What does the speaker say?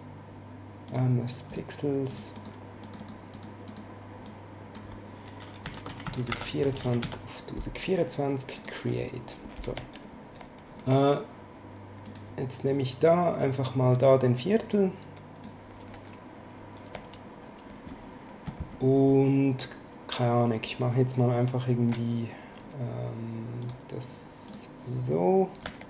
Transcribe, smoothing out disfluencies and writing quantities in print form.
Arms Pixels 1024 auf 1024 Create. So. Jetzt nehme ich da einfach mal da den Viertel und keine Ahnung, ich mache jetzt mal einfach irgendwie das so.